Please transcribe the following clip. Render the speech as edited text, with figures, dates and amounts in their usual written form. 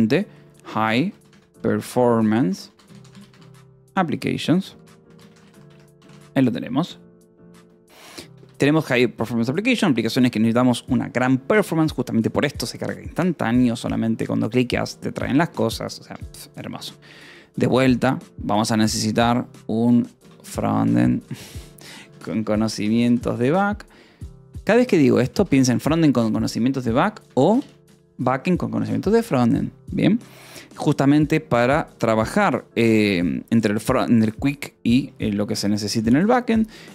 the high performance applications. Ahí lo tenemos. Tenemos High Performance Application, aplicaciones que necesitamos una gran performance, justamente por esto se carga instantáneo, solamente cuando cliqueas te traen las cosas, o sea, hermoso. De vuelta, vamos a necesitar un frontend con conocimientos de back. Cada vez que digo esto, piensa en frontend con conocimientos de back o backend con conocimientos de frontend, ¿bien? Justamente para trabajar entre el Quick y lo que se necesita en el backend.